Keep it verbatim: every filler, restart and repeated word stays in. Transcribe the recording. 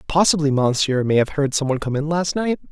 Possibly, monsieur may have heard someone come in last night.